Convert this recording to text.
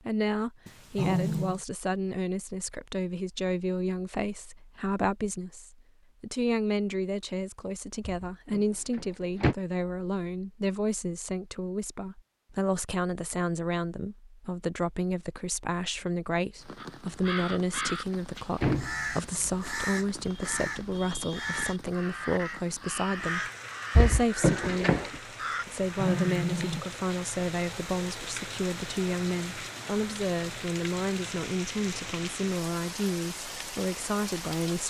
And now, he added, whilst a sudden earnestness crept over his jovial young face, how about business? The two young men drew their chairs closer together, and instinctively, though they were alone, their voices sank to a whisper. They lost count of the sounds around them, of the dropping of the crisp ash from the grate, of the monotonous ticking of the clock, of the soft, almost imperceptible rustle of something on the floor close beside them. All safe, Citoyen, said one of the men as he took a final survey of the bonds which secured the two young men. Unobserved, when the mind is not intent upon similar ideas, or excited by any